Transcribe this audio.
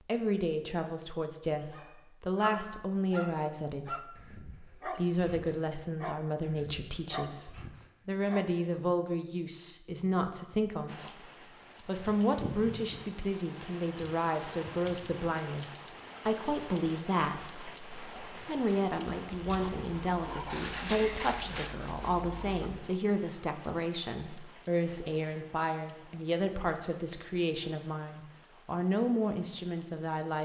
Every day travels towards death. The last only arrives at it. These are the good lessons our Mother Nature teaches. The remedy the vulgar use is not to think on. But from what brutish stupidity can they derive so gross a blindness? I quite believe that. Henrietta might be wanting in delicacy, but it touched the girl all the same to hear this declaration. Earth, air, and fire, and the other parts of this creation of mine, are no more instruments of thy life